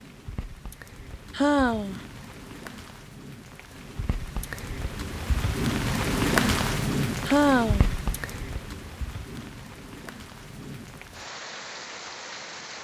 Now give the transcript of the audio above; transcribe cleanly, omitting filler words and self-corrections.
(no speech)